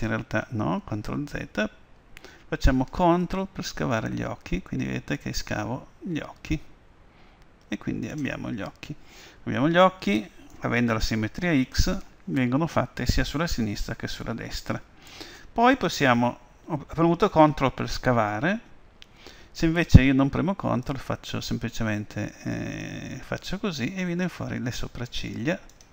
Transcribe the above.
in realtà no, CTRL Z, facciamo CTRL per scavare gli occhi, quindi vedete che scavo gli occhi e quindi abbiamo gli occhi. Abbiamo gli occhi, avendo la simmetria X, vengono fatte sia sulla sinistra che sulla destra. Poi ho premuto CTRL per scavare. Se invece io non premo CTRL, faccio semplicemente faccio così e viene fuori le sopracciglia